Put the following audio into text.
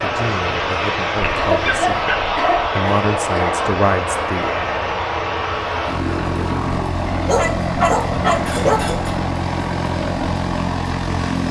The gene of the hidden earth held a secret, and modern science derides the